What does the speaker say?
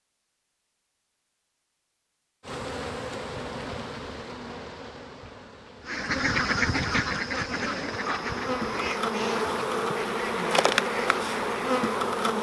(no speech)